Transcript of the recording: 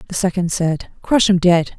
The second said, "Crush him dead."